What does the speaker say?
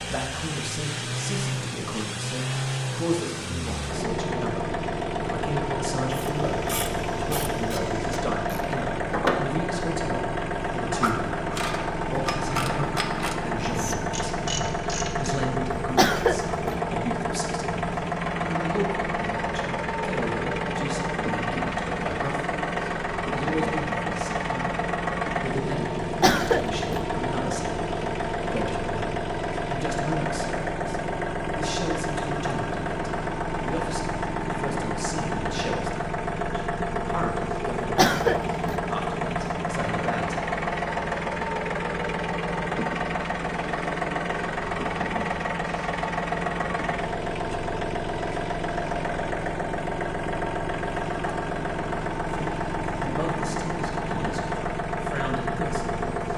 That conversation, ceasing to be a conversation, caused us to move on to such a number. I came upon Sergeant Below, talking below with his diamond pen, and Reeves went along with the two men, Watkins in the company, and Jean his language of goodness, a youth of 16, and the look of the action, capable of producing the beginning to the rough, but has always been like this, with the pedigree, and another side, just a moment, the shell seemed to have jumped. The officer could first have seen the shells. Apparently, afterwards, saying that. Above the stairs, frowned at this.